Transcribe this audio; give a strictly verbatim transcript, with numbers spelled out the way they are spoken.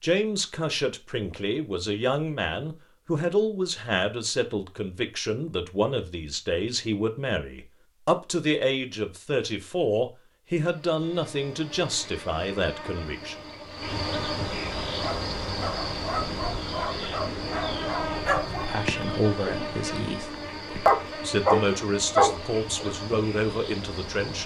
James Cushat Prinkly was a young man who had always had a settled conviction that one of these days he would marry. Up to the age of thirty-four, he had done nothing to justify that conviction. Passion over his youth, said the motorist as the corpse was rolled over into the trench.